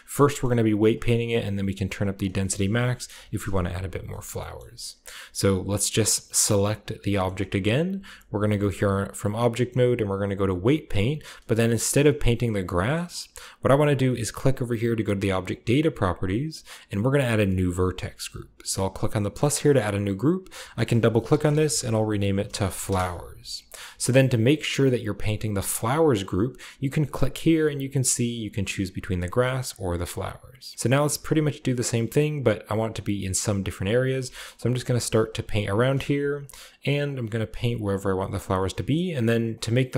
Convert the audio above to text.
First, we're going to be weight painting it, and then we can turn up the density max if we want to add a bit more flowers. So let's just select the object again. We're going to go here from object mode, and we're going to go to weight paint. But then instead of painting the grass, what I want to do is click over here to go to the object data properties, and we're going to add a new vertex group. So I'll click on the plus here to add a new group. I can double click on this, and I'll rename it to flowers. So then to make sure that you're painting the flowers group, you can click here and you can see you can choose between the grass or the flowers. So now let's pretty much do the same thing, but I want it to be in some different areas. So I'm just going to start to paint around here, and I'm going to paint wherever I want the flowers to be. And then to make the